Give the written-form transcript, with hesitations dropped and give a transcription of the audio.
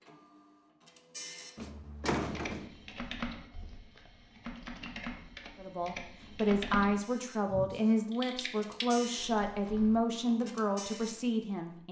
But his eyes were troubled and his lips were closed shut as he motioned the girl to precede him